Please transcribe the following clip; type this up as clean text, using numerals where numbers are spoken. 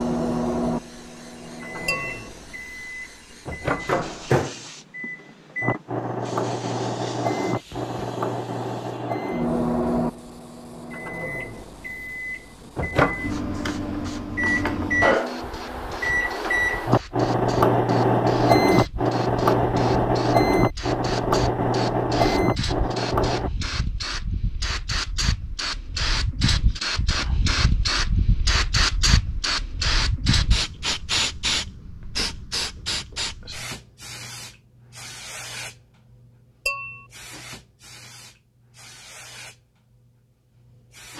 (no speech)